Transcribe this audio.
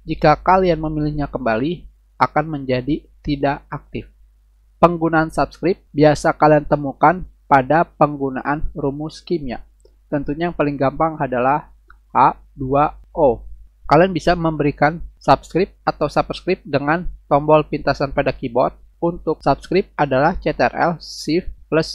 Jika kalian memilihnya kembali, akan menjadi tidak aktif. Penggunaan subscript biasa kalian temukan pada penggunaan rumus kimia. Tentunya yang paling gampang adalah H2O. Kalian bisa memberikan subscript atau superscript dengan tombol pintasan pada keyboard. Untuk subscript adalah Ctrl Shift